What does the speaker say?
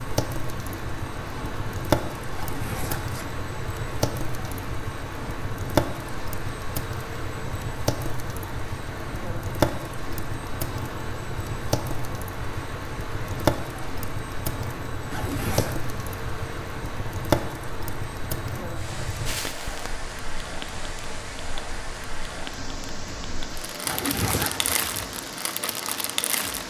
(no speech)